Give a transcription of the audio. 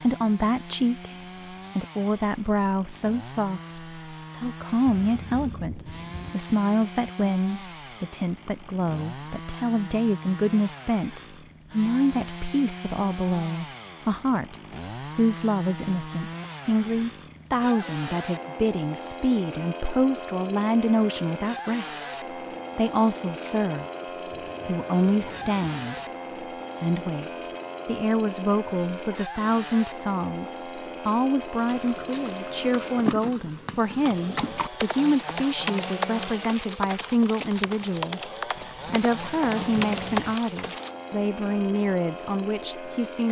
and on that cheek, and o'er that brow so soft, so calm yet eloquent, the smiles that win, the tints that glow, that tell of days in goodness spent, a mind at peace with all below, a heart whose love is innocent, angry, thousands at his bidding speed and post o'er land and ocean without rest. They also serve, who only stand and wait. The air was vocal with 1,000 songs. All was bright and clear, cheerful and golden. For him, the human species is represented by a single individual, and of her he makes an Adi, laboring myriads on which he seems